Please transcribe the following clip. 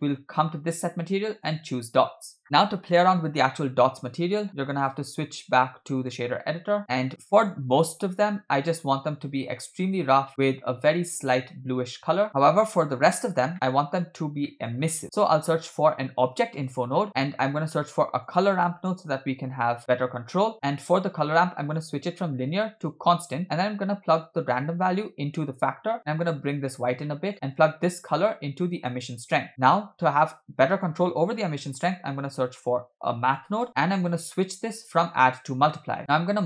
we'll come to this set material and choose dots. Now to play around with the actual dots material, you're going to have to switch back to the shader editor. And for most of them, I just want them to be extremely rough with a very slight bluish color. However, for the rest of them, I want them to be emissive. So I'll search for an object info node, and I'm going to search for a color ramp node so that we can have better control. And for the color ramp, I'm going to switch it from linear to constant, and then I'm going to plug the random value into the factor. And I'm going to bring this white in a bit and plug this color into the emission strength. Now to have better control over the emission strength, I'm going to search for a math node, and I'm going to switch this from add to multiply. Now I'm going to